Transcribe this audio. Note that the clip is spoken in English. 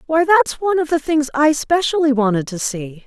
Why, that's one of the things I especially wanted to see.